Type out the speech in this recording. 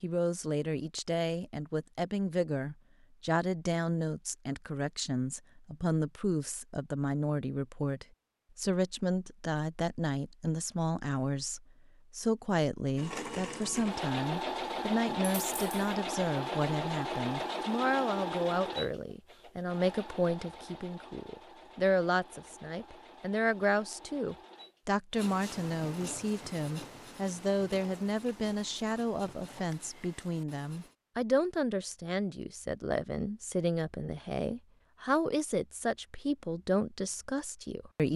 He rose later each day and with ebbing vigor jotted down notes and corrections upon the proofs of the Minority Report. Sir Richmond died that night in the small hours, so quietly that for some time the night nurse did not observe what had happened. Tomorrow I'll go out early, and I'll make a point of keeping cool. There are lots of snipe, and there are grouse too. Dr. Martineau received him as though there had never been a shadow of offense between them. I don't understand you, said Levin, sitting up in the hay. How is it such people don't disgust you?